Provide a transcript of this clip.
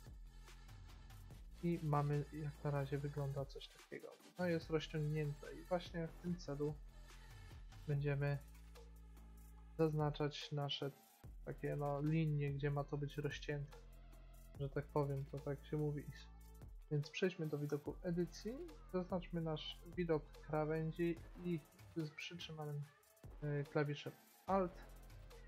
I mamy, jak na razie wygląda coś takiego. No jest rozciągnięte i właśnie w tym celu będziemy zaznaczać nasze takie linie, gdzie ma to być rozcięte, że tak powiem, to tak się mówi. Więc przejdźmy do widoku edycji, zaznaczmy nasz widok krawędzi i przytrzymamy klawiszem Alt